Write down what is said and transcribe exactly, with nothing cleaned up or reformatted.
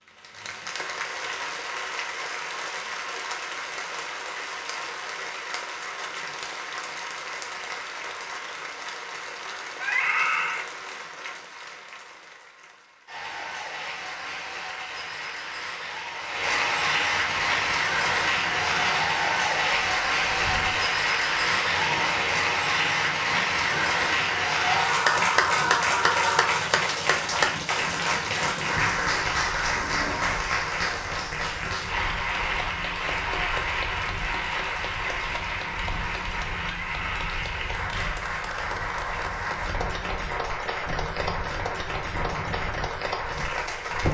(no speech)